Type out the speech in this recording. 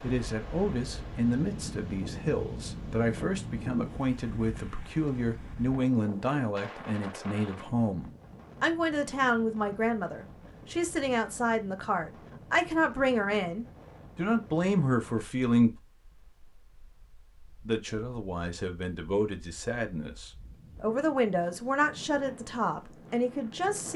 It is at Otis, in the midst of these hills, that I first become acquainted with the peculiar New England dialect in its native home. I'm going to the town with my grandmother. She's sitting outside in the cart. I cannot bring her in. Do not blame her for feeling that should otherwise have been devoted to sadness. Over the windows were not shut at the top, and he could just